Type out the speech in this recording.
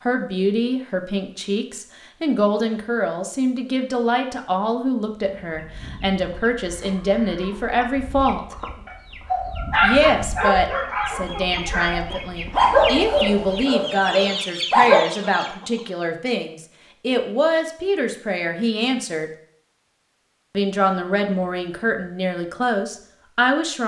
Her beauty, her pink cheeks, and golden curls seemed to give delight to all who looked at her, and to purchase indemnity for every fault. "Yes, but," said Dan triumphantly, "if you believe God answers prayers about particular things, it was Peter's prayer he answered." Having drawn the red moreen curtain nearly close, I was